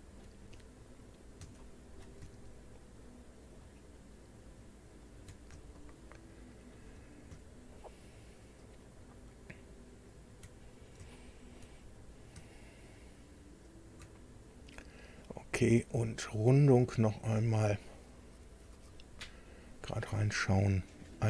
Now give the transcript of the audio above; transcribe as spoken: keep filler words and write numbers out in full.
Okay, und Rundung noch einmal gerade reinschauen.